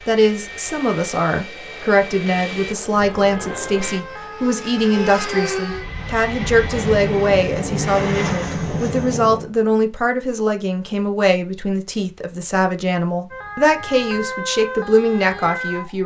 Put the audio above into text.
That is, some of us are, corrected Ned, with a sly glance at Stacy, who was eating industriously. Tad had jerked his leg away as he saw the movement, with the result that only part of his legging came away between the teeth of the savage animal. That cayuse would shake the blooming neck off you if you